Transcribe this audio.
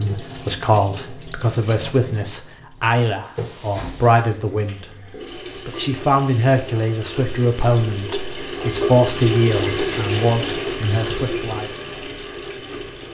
was called, because of her swiftness, Ayla, or Bride of the Wind. But she found in Hercules a swifter opponent, was forced to yield, and was, in her swift flight,